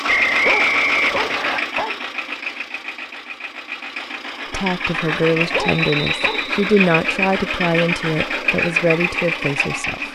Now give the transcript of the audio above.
Tact of her girlish tenderness, she did not try to pry into it, but was ready to efface herself.